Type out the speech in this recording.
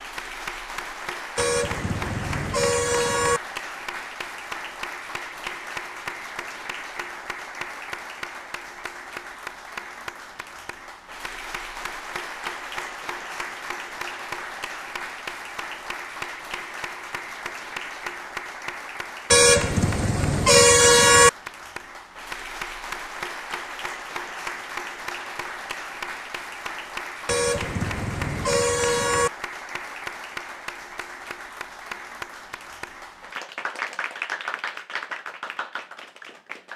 (no speech)